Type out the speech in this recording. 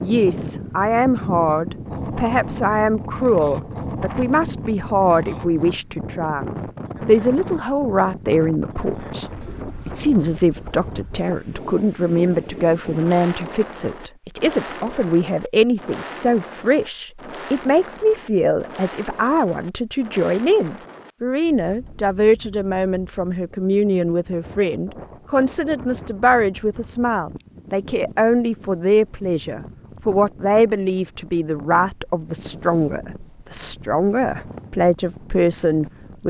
Yes, I am hard. Perhaps I am cruel, but we must be hard if we wish to triumph. There's a little hole right there in the porch. It seems as if Dr. Tarrant couldn't remember to go for the man to fix it. It isn't often we have anything so fresh. It makes me feel as if I wanted to join in. Verena, diverted a moment from her communion with her friend, considered Mr. Burrage with a smile. They care only for their pleasure, for what they believe to be the right of the stronger. The stronger? Plaintive person